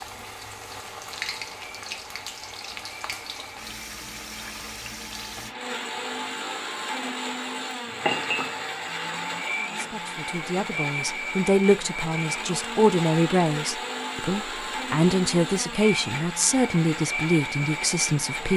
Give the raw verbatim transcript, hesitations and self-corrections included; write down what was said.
To the other boys, whom they looked upon as just ordinary braves, and until this occasion had certainly disbelieved in the existence of people.